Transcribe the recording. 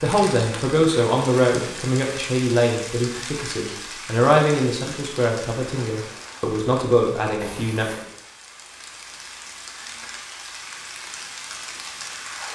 Behold then Fragoso on the road, coming up the shady lane that he ficketed, and arriving in the central square of Tabatinga, but was not above adding a few numbers.